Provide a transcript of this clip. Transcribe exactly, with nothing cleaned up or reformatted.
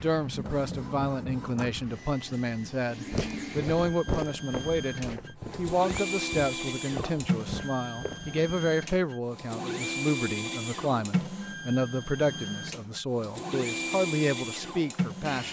Durham suppressed a violent inclination to punch the man's head, but knowing what punishment awaited him, he walked up the steps with a contemptuous smile. He gave a very favorable account of the salubrity of the climate, and of the productiveness of the soil. He was hardly able to speak for passion.